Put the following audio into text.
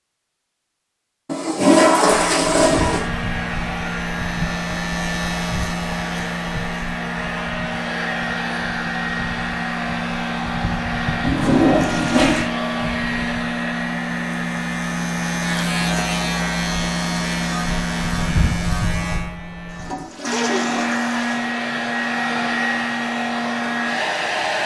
(no speech)